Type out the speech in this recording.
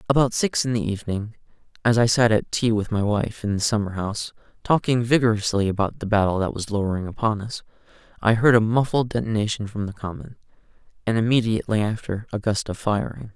About 6 in the evening, as I sat at tea with my wife in the summer house, talking vigorously about the battle that was lowering upon us, I heard a muffled detonation from the common, and immediately after a gust of firing.